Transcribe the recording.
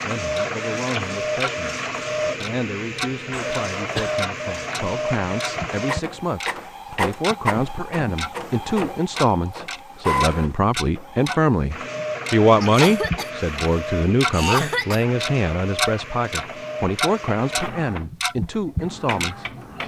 when not overwhelm him with questions. Amanda refused to reply before 10 o'clock. 12 crowns every 6 months. 24 crowns per annum in 2 installments, said Levin promptly and firmly. You want money? Said Borg to the newcomer, laying his hand on his breast pocket. 24 crowns per annum in 2 installments,